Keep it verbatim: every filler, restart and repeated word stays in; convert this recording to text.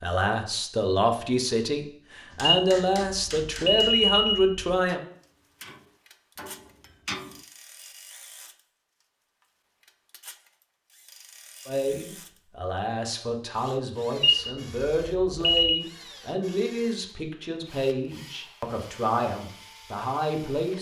Alas, the lofty city, and alas, the trebly hundred triumph. Alas for Tully's voice, and Virgil's lay, and Livy's picture's page. Of triumph, the high place